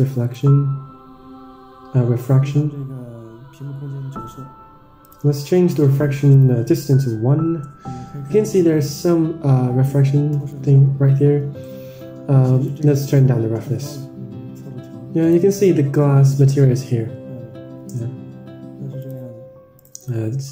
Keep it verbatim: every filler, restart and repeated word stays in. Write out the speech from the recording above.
reflection, uh, refraction. Let's change the refraction uh, distance to one. You can see there's some uh, refraction thing right there. Um, let's turn down the roughness. Yeah, you can see the glass material is here. Yeah. Uh,